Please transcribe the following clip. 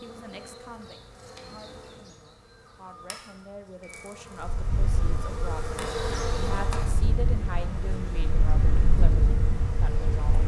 He was an ex-convict, caught red-handed with a portion of the proceeds of robbery. He had succeeded in hiding the remaining robbery cleverly. That was all.